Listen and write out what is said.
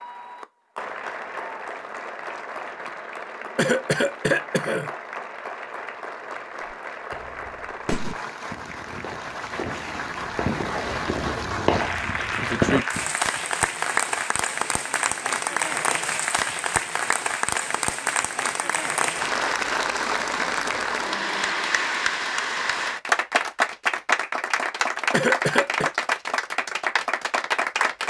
(no speech)